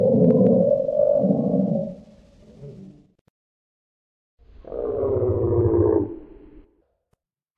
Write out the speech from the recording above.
(no speech)